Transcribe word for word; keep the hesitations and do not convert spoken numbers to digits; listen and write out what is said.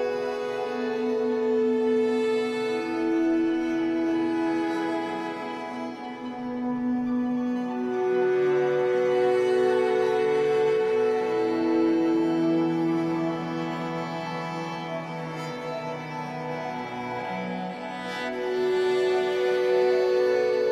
(no speech)